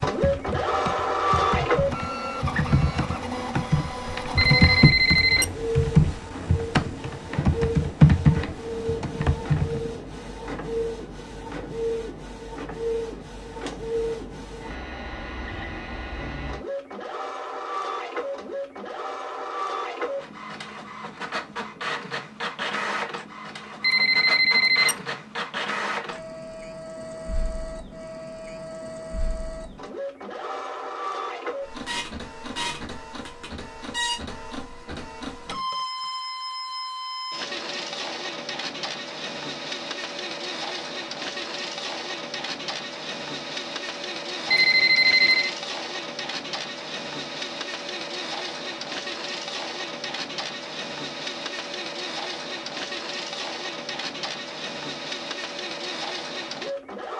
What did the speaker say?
(no speech)